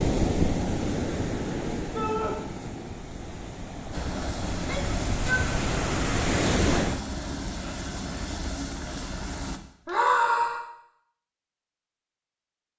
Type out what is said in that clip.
(no speech)